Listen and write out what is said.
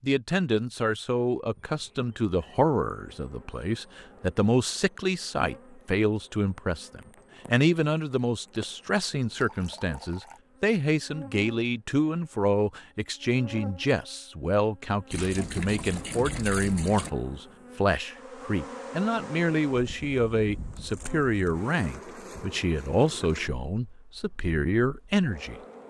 The attendants are so accustomed to the horrors of the place that the most sickly sight fails to impress them, and even under the most distressing circumstances, they hasten gaily to and fro, exchanging jests well calculated to make an ordinary mortal's flesh creep. And not merely was she of a superior rank, but she had also shown superior energy.